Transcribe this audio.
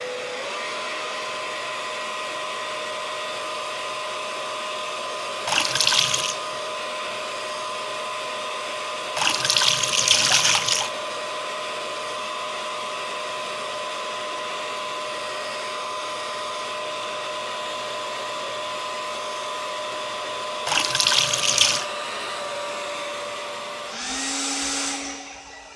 (no speech)